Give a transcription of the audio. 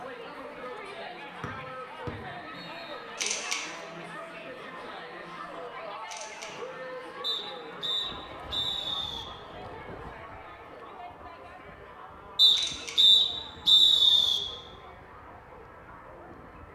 (no speech)